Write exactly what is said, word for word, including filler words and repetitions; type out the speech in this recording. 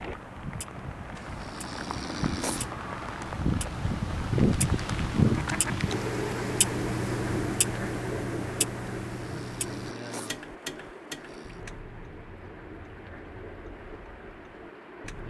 (no speech)